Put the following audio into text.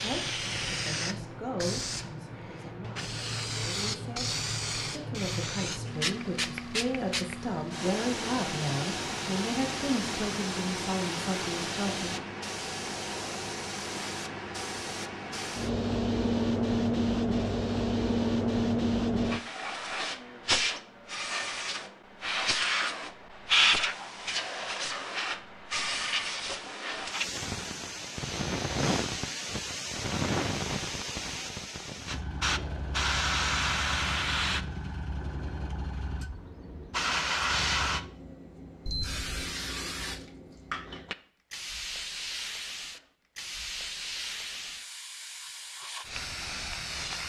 Okay, let's go. Looking at the kite string, which is here at the stump, where I have now, when they have things floating in the sound of something is starting.